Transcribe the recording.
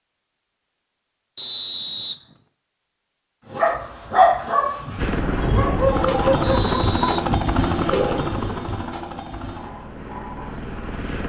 (no speech)